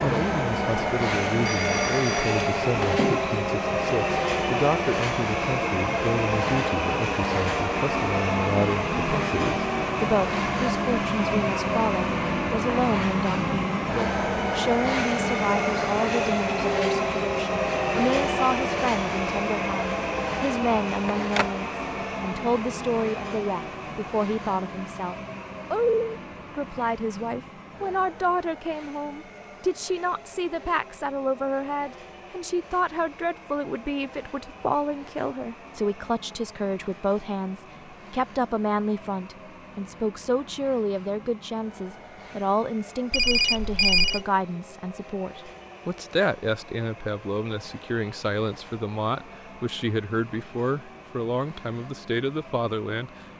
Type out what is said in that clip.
Believing this hospitable region, in the early part of December 1566, the Doctor entered the country, bearing a duty to exercise their customary marauding capacities. The boat, whose fortunes we must follow, was alone when Don Quixote entered, showing these survivors all the dangers of their situation. Aeneas saw his friends in tender hands, his men among their mates, and told the story of the wreck before he thought of himself. "Oh," replied his wife, "when our daughter came home, did she not see the pack saddle over her head? And she thought how dreadful it would be if it were to fall and kill her." So he clutched his courage with both hands, kept up a manly front, and spoke so cheerily of their good chances that all instinctively turned to him for guidance and support. "What's that?" asked Anna Pavlovna, securing silence for the mot, which she had heard before for a long time of the state of the fatherland.